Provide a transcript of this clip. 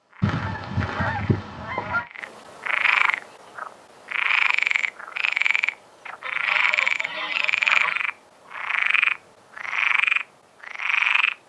(no speech)